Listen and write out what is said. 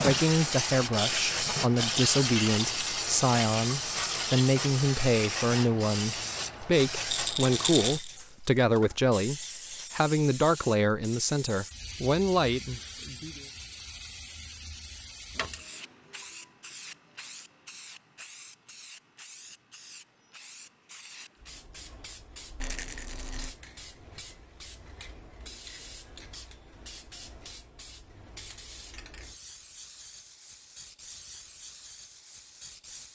breaking the hairbrush on the disobedient scion, then making him pay for a new one. Bake, when cool, together with jelly, having the dark layer in the center. When light,